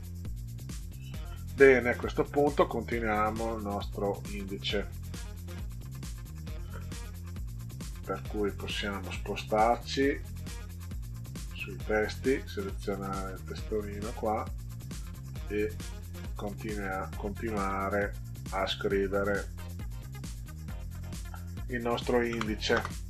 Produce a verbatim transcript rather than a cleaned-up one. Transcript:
Bene, a questo punto continuiamo il nostro indice, per cui possiamo spostarci sui testi, selezionare il testorino qua e continua, continuare a scrivere il nostro indice.